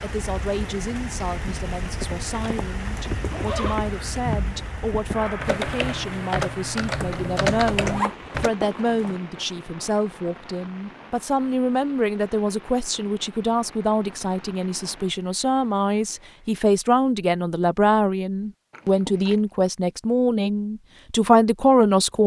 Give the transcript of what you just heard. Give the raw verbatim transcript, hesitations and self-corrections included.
At this outrageous insult, Mister Menzies was silent. What he might have said, or what further provocation he might have received may be never known, for at that moment the chief himself walked in. But suddenly remembering that there was a question which he could ask without exciting any suspicion or surmise, he faced round again on the librarian. Went to the inquest next morning, to find the coroner's court